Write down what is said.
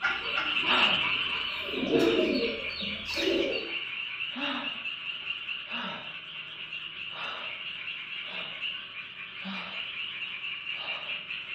(no speech)